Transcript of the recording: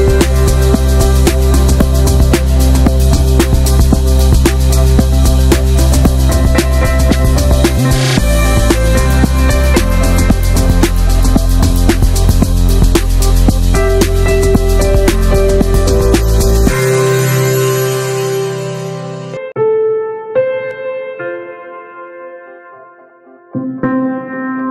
(no speech)